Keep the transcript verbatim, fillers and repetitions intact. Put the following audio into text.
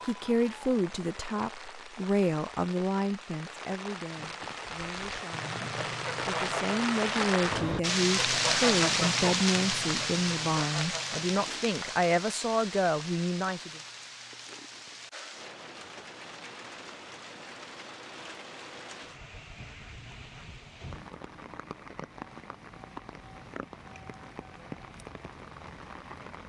He carried food to the top rail of the line fence every day, rain or shine, with the same regularity that he carried and fed Nancy in the barn. I do not think I ever saw a girl who united in